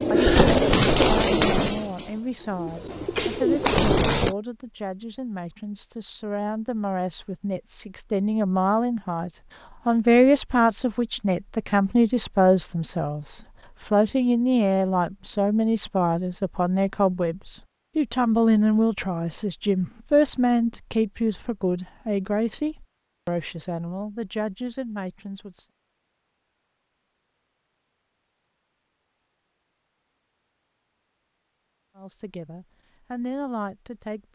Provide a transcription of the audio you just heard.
participants in on every side, and for this purpose ordered the judges and matrons to surround the morass with nets extending a mile in height, on various parts of which net the company disposed themselves, floating in the air like so many spiders upon their cobwebs. "You tumble in and we'll try," says Jim. "First man to keep you for good, eh, Gracey?" Ferocious animal, the judges and matrons would say. Together, and then alight to take